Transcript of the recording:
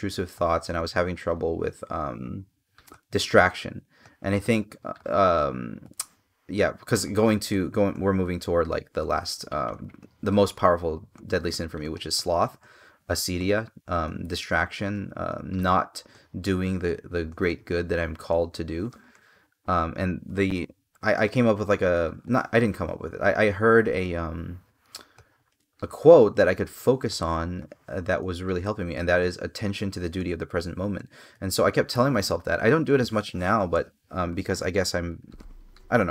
intrusive thoughts, and I was having trouble with distraction. And I think yeah, because we're moving toward like the last the most powerful deadly sin for me, which is sloth, acedia, distraction, not doing the great good that I'm called to do. And I came up with like I didn't come up with it. I heard a quote that I could focus on that was really helping me, and that is attention to the duty of the present moment. And so I kept telling myself that. I don't do it as much now, but because I guess I don't know.